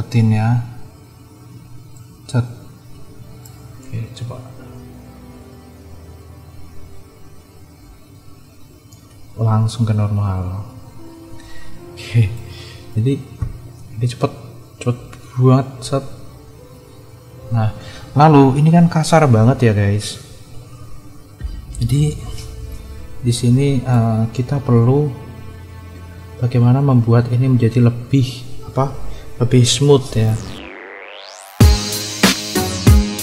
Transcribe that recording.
Tin ya. Cet. Oke, coba. Langsung ke normal. Oke. Jadi ini cepet buat set. Nah, lalu ini kan kasar banget ya guys. Jadi di sini kita perlu bagaimana membuat ini menjadi lebih smooth ya.